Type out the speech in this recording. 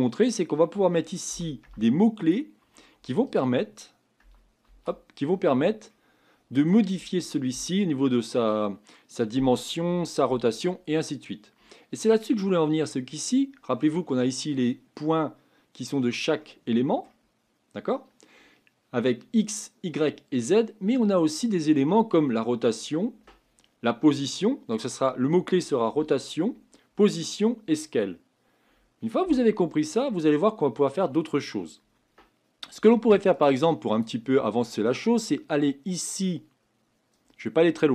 montrer, c'est qu'on va pouvoir mettre ici des mots-clés qui vont permettre, de modifier celui-ci au niveau de sa dimension, sa rotation et ainsi de suite. Et c'est là-dessus que je voulais en venir, c'est qu'ici, rappelez-vous qu'on a ici les points qui sont de chaque élément, d'accord, avec X, Y et Z, mais on a aussi des éléments comme la rotation, la position, donc le mot-clé sera rotation, position et scale. Une fois que vous avez compris ça, vous allez voir qu'on va pouvoir faire d'autres choses. Ce que l'on pourrait faire par exemple pour un petit peu avancer la chose, c'est aller ici, je ne vais pas aller très loin,